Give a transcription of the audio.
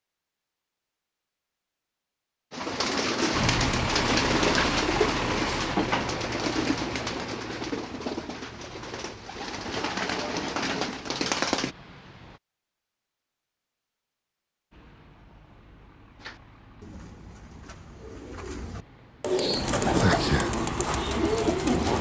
Thank you.